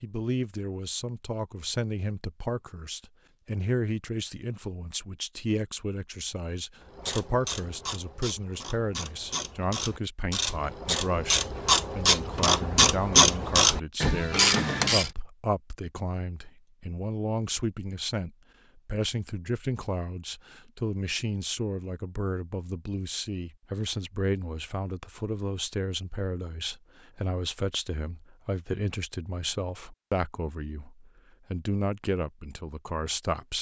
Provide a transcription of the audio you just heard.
He believed there was some talk of sending him to Parkhurst, and here he traced the influence which T.X. would exercise, for Parkhurst was a prisoner's paradise. John took his paint pot and brush and went clattering down the uncarpeted stairs. Up they climbed, in one long sweeping ascent, passing through drifting clouds till the machine soared like a bird above the blue sea. Ever since Braden was found at the foot of those stairs in paradise, and I was fetched to him, I've been interested myself. Back over you, and do not get up until the car stops.